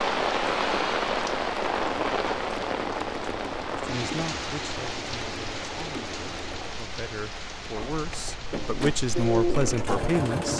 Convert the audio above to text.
For better or worse, but which is the more pleasant or painless?